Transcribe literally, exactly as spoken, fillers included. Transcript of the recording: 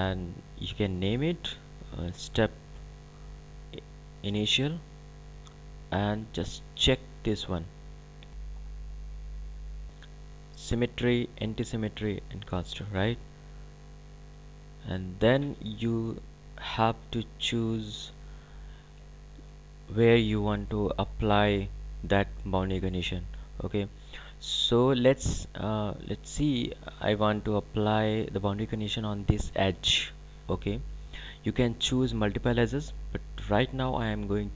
and you can name it uh, step initial, and just check this one, symmetry, anti-symmetry, and cluster, right? And then you have to choose where you want to apply that boundary condition. Okay, so let's uh, let's see. I want to apply the boundary condition on this edge. Okay, you can choose multiple edges, but right now I am going